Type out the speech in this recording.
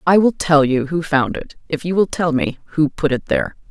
I will tell you who found it, if you will tell me who put it there.